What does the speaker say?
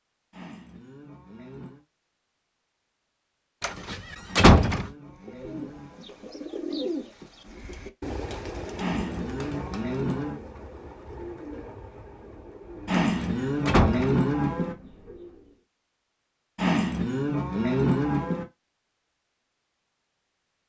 (no speech)